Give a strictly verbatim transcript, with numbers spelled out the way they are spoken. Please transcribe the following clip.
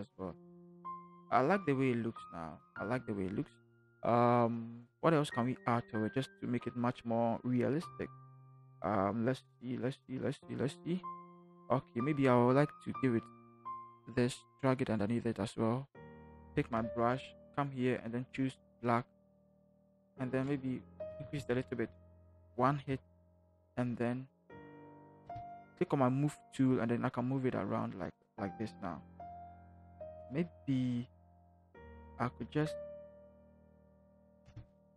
but I like the way it looks now. I like the way it looks. Um, what else can we add to it just to make it much more realistic? Um, let's see, let's see, let's see, let's see. Okay, maybe I would like to give it this, drag it underneath it as well. Take my brush, come here and then choose black, and then maybe increase it a little bit, one hit, and then click on my move tool, and then I can move it around like like this. Now maybe I could just